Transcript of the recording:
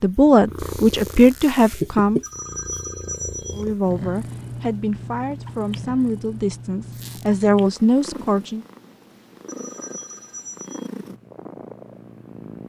The bullet, which appeared to have come from a revolver, had been fired from some little distance, as there was no scorching